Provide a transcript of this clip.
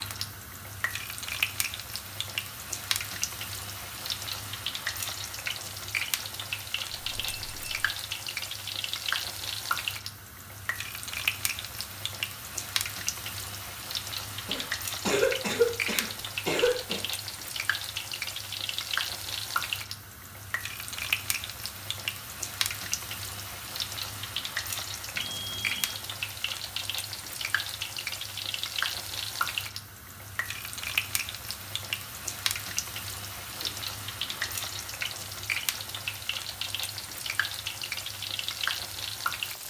(no speech)